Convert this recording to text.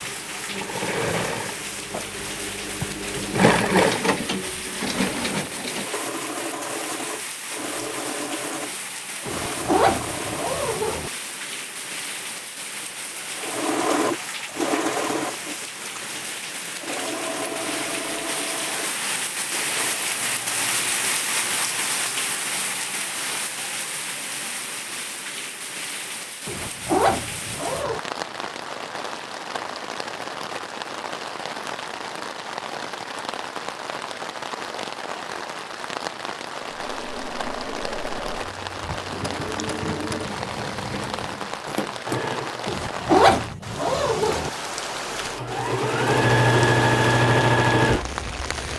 (no speech)